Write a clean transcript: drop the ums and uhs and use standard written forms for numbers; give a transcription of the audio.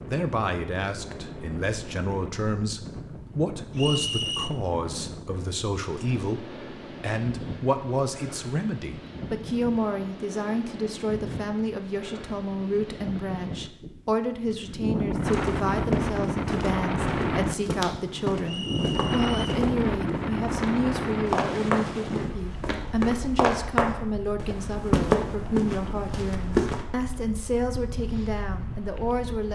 Thereby it asked, in less general terms, what was the cause of the social evil, and what was its remedy? But Kiyomori, desiring to destroy the family of Yoshitomo root and branch, ordered his retainers to divide themselves into bands and seek out the children. Well, at any rate, we have some news for you that will make you happy. A messenger has come from my Lord Gensaburo, for whom your heart yearns. Mast and sails were taken down, and the oars were